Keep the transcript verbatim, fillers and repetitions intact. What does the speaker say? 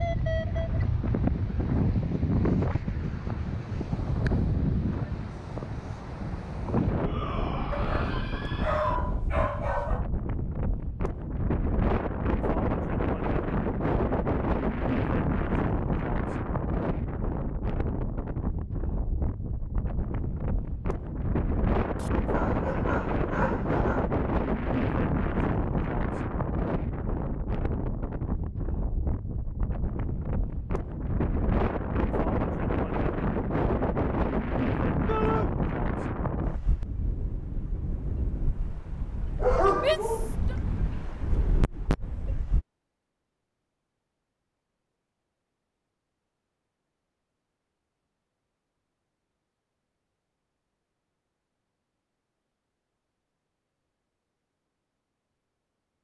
(no speech)